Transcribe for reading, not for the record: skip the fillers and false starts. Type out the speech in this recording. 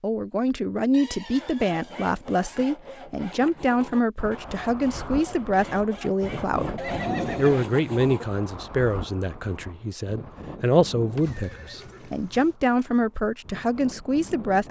"Oh, we're going to run you to beat the band," laughed Leslie, and jumped down from her perch to hug and squeeze the breath out of Julia Cloud. "There were a great many kinds of sparrows in that country," he said, "and also of woodpeckers." And jumped down from her perch to hug and squeeze the breath